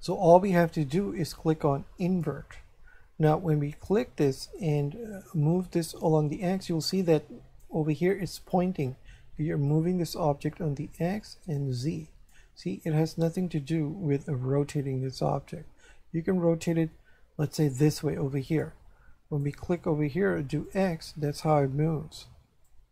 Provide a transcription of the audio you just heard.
So all we have to do is click on invert. Now when we click this and move this along the X, you'll see that over here it's pointing. We are moving this object on the X and Z. See, it has nothing to do with rotating this object. You can rotate it, let's say this way over here. When we click over here, do X, that's how it moves.